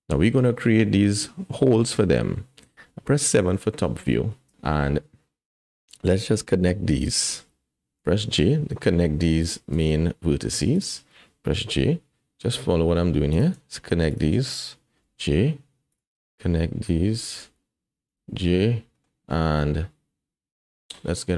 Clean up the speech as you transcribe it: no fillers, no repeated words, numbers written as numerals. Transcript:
Now we're going to create these holes for them. Press 7 for top view, and let's just connect these. Press J to connect these main vertices. Press J. Just follow what I'm doing here. Let's connect these. J. Connect these. J. And let's get